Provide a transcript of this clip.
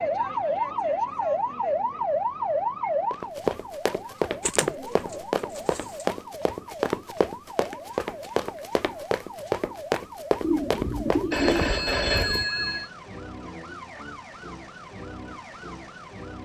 (no speech)